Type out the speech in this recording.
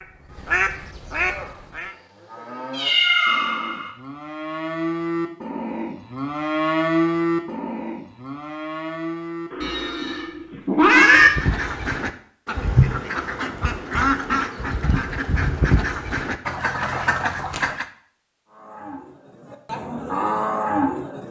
(no speech)